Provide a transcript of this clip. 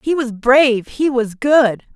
He was brave. He was good.